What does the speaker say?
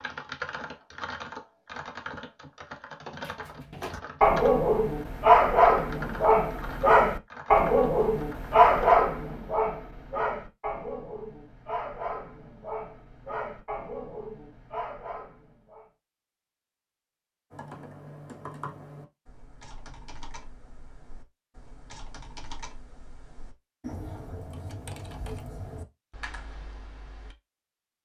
(no speech)